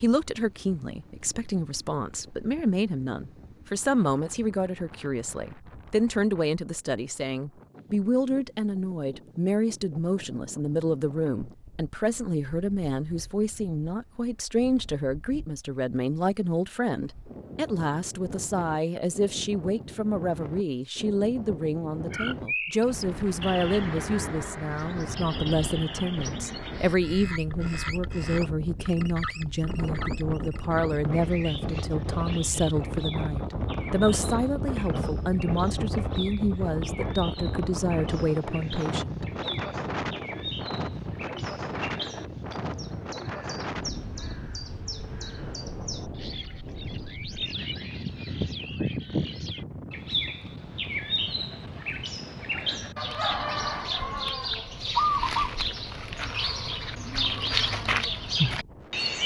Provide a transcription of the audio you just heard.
He looked at her keenly, expecting a response, but Mary made him none. For some moments, he regarded her curiously, then turned away into the study, saying, bewildered and annoyed, Mary stood motionless in the middle of the room, and presently heard a man whose voice seemed not quite strange to her greet Mr. Redmain like an old friend. At last, with a sigh, as if she waked from a reverie, she laid the ring on the table. Joseph, whose violin was useless now, was not the less in attendance. Every evening when his work was over, he came knocking gently at the door of the parlor and never left until Tom was settled for the night. The most silently helpful, undemonstrative being he was that doctor could desire to wait upon patient.